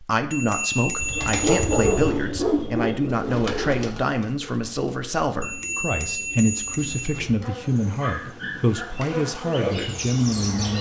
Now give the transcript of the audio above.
I do not smoke, I can't play billiards, and I do not know a tray of diamonds from a silver salver. Christ and its crucifixion of the human heart goes quite as hard with the genuinely